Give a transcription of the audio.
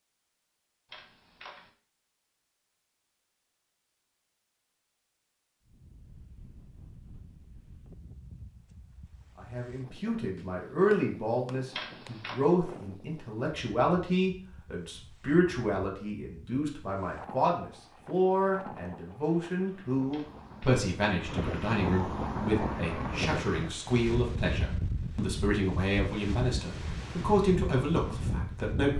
I have imputed my early baldness to growth in intellectuality and spirituality induced by my fondness for and devotion to... Percy vanished into the dining room with a shattering squeal of pleasure, the spiriting away of William Bannister, that caused him to overlook the fact that no